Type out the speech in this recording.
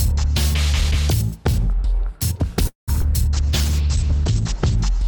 (no speech)